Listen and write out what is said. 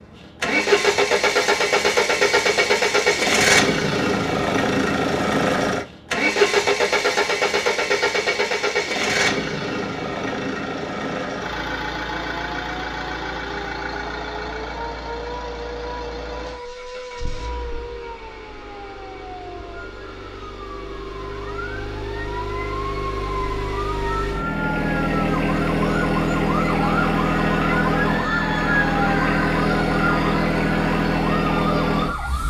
(no speech)